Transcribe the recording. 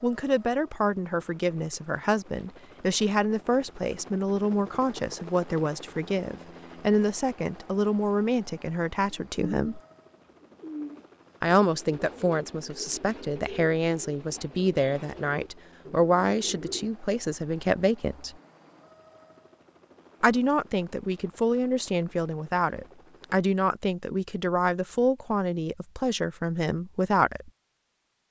One could have better pardoned her forgiveness of her husband if she had in the first place been a little more conscious of what there was to forgive, and in the second a little more romantic in her attachment to him. I almost think that Florence must have suspected that Harry Annesley was to be there that night, or why should the 2 places have been kept vacant? I do not think that we could fully understand Fielding without it. I do not think that we could derive the full quantity of pleasure from him without it.